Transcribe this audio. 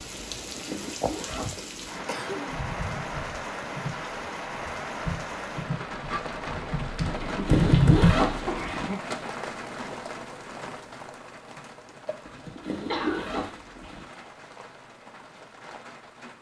(no speech)